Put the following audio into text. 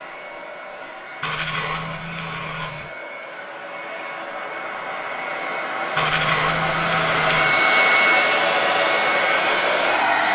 (no speech)